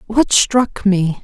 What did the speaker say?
What struck me